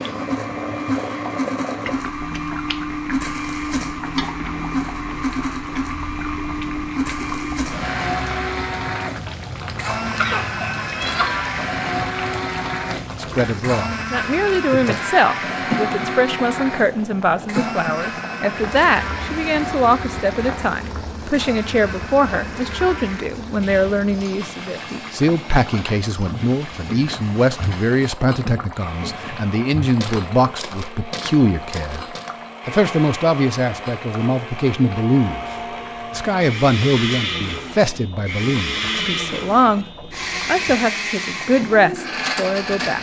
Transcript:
Spread abroad. Not merely the room itself, with its fresh muslin curtains and vases of flowers. After that, she began to walk a step at a time, pushing a chair before her, as children do when they are learning the use of their feet. Sealed packing cases went north and east and west to various Pantotechnicons, and the engines were boxed with peculiar care. At first, the most obvious aspect was the multiplication of balloons. The sky of Bun Hill began to be infested by balloons. It's been so long. I shall have to take a good rest before I go back.